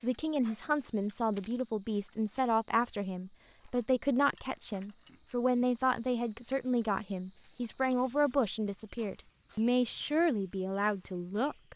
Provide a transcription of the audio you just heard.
The king and his huntsmen saw the beautiful beast and set off after him, but they could not catch him, for when they thought they had certainly got him, he sprang over a bush and disappeared. "You may surely be allowed to look,"